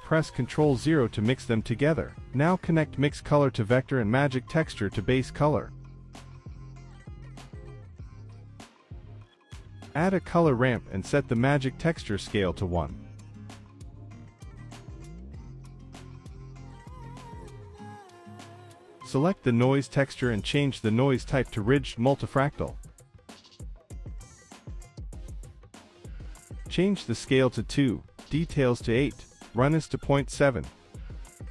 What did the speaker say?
Press Ctrl 0 to mix them together. Now connect Mix Color to Vector and Magic Texture to Base Color. Add a color ramp and set the Magic Texture scale to 1. Select the noise texture and change the noise type to Ridged Multifractal. Change the scale to 2, details to 8, roughness to 0.7.